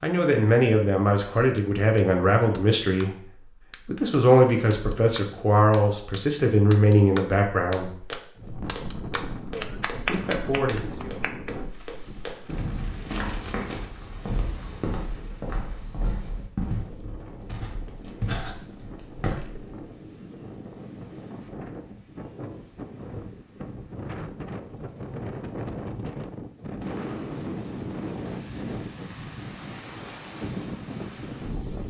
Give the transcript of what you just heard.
I know that in many of them I was credited with having unraveled the mystery, but this was only because Professor Quarles persisted in remaining in the background. He crept forward and concealed.